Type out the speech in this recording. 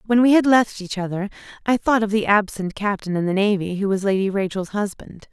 When we had left each other, I thought of the absent captain in the Navy who was Lady Rachel's husband.